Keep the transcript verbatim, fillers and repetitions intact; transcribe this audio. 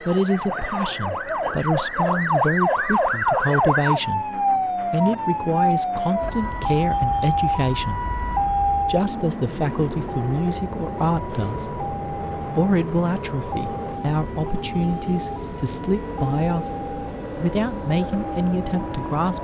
but it is a passion that responds very quickly to cultivation, and it requires constant care and education, just as the faculty for music or art does, or it will atrophy. Our opportunities to slip by us without making any attempt to grasp